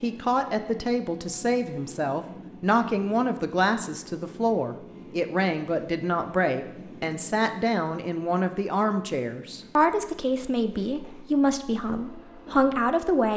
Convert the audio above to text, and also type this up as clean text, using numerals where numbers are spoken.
He caught at the table to save himself, knocking one of the glasses to the floor. It rang but did not break, and sat down in one of the armchairs. Hard as the case may be, you must be hung out of the way